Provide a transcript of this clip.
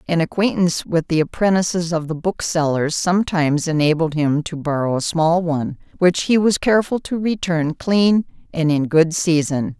An acquaintance with the apprentices of the booksellers sometimes enabled him to borrow a small one, which he was careful to return clean and in good season.